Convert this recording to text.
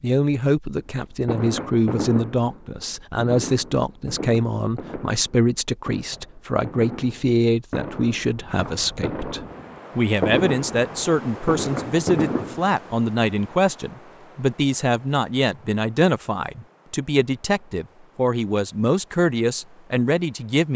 The only hope of the captain and his crew was in the darkness, and as this darkness came on, my spirits decreased, for I greatly feared that we should have escaped. We have evidence that certain persons visited the flat on the night in question, but these have not yet been identified. To be a detective, for he was most courteous and ready to give me